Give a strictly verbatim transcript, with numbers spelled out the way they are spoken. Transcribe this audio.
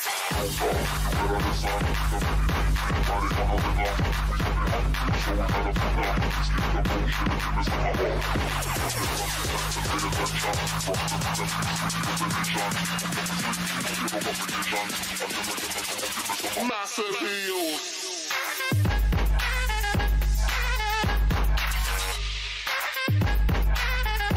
Massive heels.